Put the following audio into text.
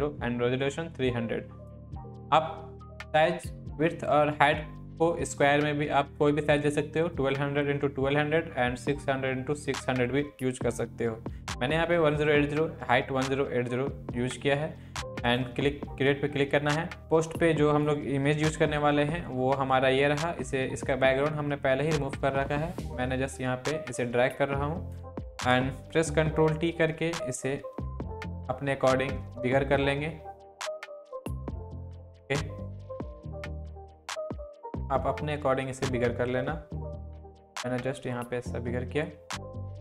and resolution 300। आप size width और height को स्क्वायर में भी आप कोई भी साइज दे सकते हो, 1200 × 1200 एंड 600 × 600 भी यूज कर सकते हो। मैंने यहाँ पे 1080 हाइट 1080 यूज किया है एंड क्रिएट पे क्लिक करना है। पोस्ट पे जो हम लोग इमेज यूज करने वाले हैं वो हमारा ये रहा। इसका बैकग्राउंड हमने पहले ही रिमूव कर रखा है, मैंने जस्ट यहाँ पे इसे ड्रैग कर रहा हूँ एंड प्रेस Ctrl+T करके इसे अपने अकॉर्डिंग बिगर कर लेंगे। ओके, आप अपने अकॉर्डिंग इसे बिगर कर लेना। मैंने जस्ट यहाँ पे ऐसा बिगर किया।